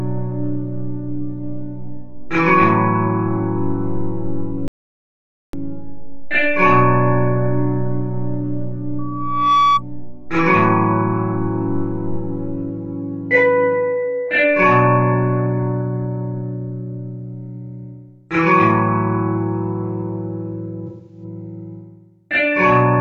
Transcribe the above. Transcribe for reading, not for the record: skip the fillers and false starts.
(no speech)